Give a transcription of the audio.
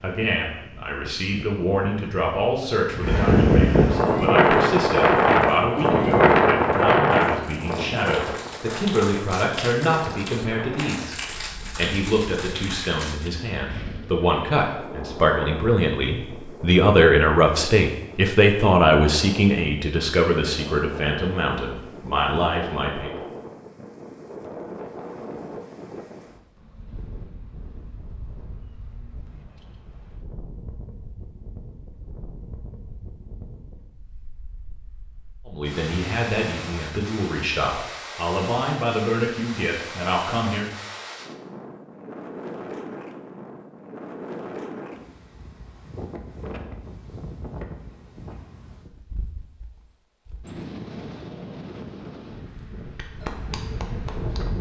Again I received a warning to drop all search for the diamond makers, but I persisted, and about a week ago I found I was being shadowed. The Kimberly products are not to be compared to these. And he looked at the two stones in his hand, the one cut and sparkling brilliantly, the other in a rough state. If they thought I was seeking aid to discover the secret of Phantom Mountain, my life might be... than he had that evening at the jewelry shop. I'll abide by the verdict you give, and I'll come here.